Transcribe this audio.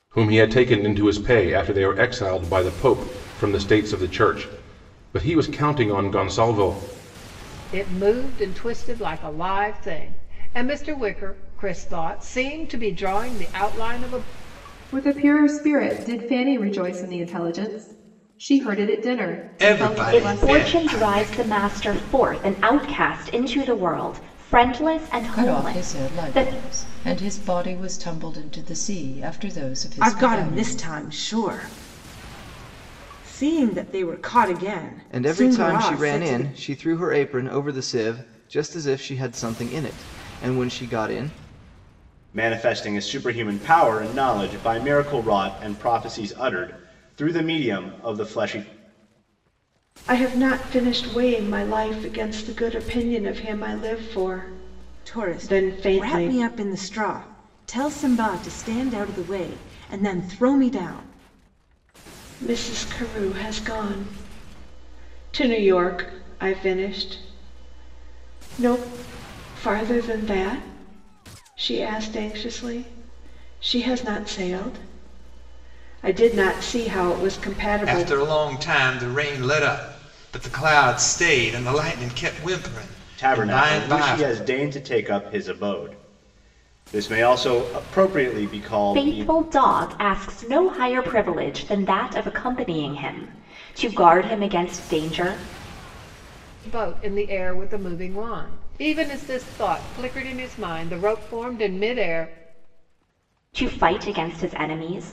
whom he had taken into his pay after they were exiled by the Pope from the States of the Church. But he was counting on Gonsalvo. It moved and twisted like a live thing, and Mr. Wicker, Chris thought, seemed to be drawing the outline of a... With a purer spirit did Fanny rejoice in the intelligence. She heard it at dinner. If fortune drives the master forth, an outcast, into the world, friendless and homeless... Cut off his head likewise, and his body was tumbled into the sea after those of his I've got him this time, sure. Seeing that they were caught again... And every time she ran in, she threw her apron over the sieve, just as if she had something in it. And when she got in... Manifesting a superhuman power and knowledge by miracle wrought and prophecies uttered through the medium of the fleshy... I have not finished weighing my life against the good opinion of him I live for. Taurus, then faintly... Wrap me up in the straw. Tell Simba to stand out of the way, and then throw me down. Mrs. Carew has gone. To New York, I finished. No farther than that? She asked anxiously. She has not sailed. I did not see how it was compatible. After a long time, the rain let up, but the clouds stayed and the lightning kept whimpering. Tabernacle, in which he has deigned to take up his abode. This may also appropriately be called... Faithful dog asks no higher privilege than that of accompanying him, to guard him against danger. Boat in the air with a moving wand. Even as this thought flickered in his mind, the rope formed in mid-air. To fight against his enemies.